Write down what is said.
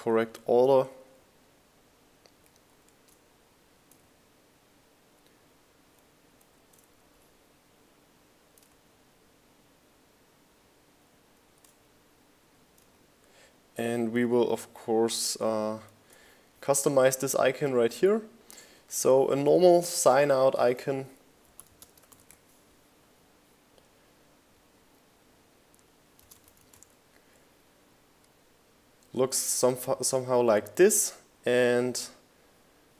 correct order. And we will of course customize this icon right here. So a normal sign out icon looks somehow like this, and